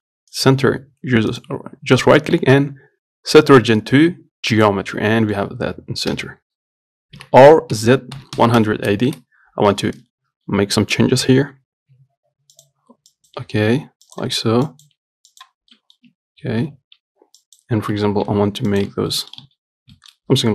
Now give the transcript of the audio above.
center, just right click and set origin to geometry, and we have that in center. RZ 180. I want to make some changes here. Okay, like so. Okay, and for example, I want to make those something